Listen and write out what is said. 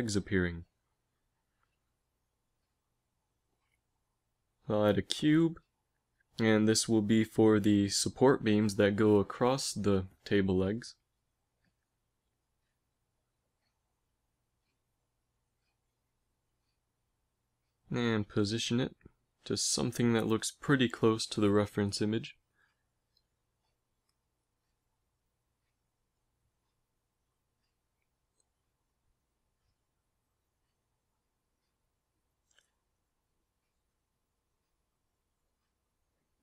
eggs appearing. I'll add a cube, and this will be for the support beams that go across the table legs. And position it to something that looks pretty close to the reference image.